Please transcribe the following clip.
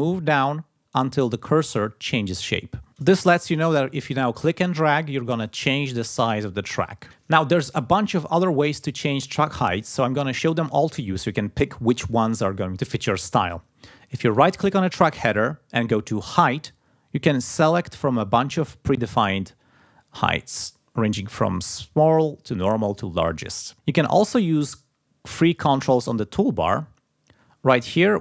move down until the cursor changes shape. This lets you know that if you now click and drag, you're going to change the size of the track. Now, there's a bunch of other ways to change track heights, so I'm going to show them all to you so you can pick which ones are going to fit your style. If you right-click on a track header and go to Height, you can select from a bunch of predefined heights, ranging from small to normal to largest. You can also use free controls on the toolbar. Right here,